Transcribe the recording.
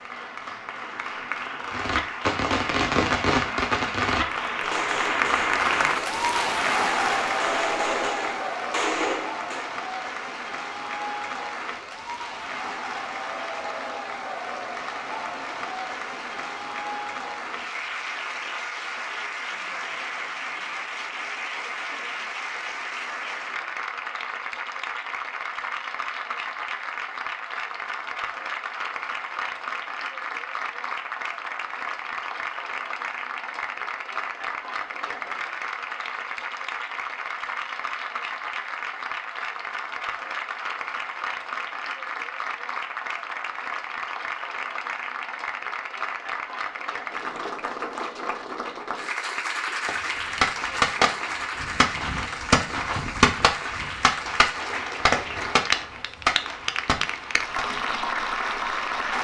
(no speech)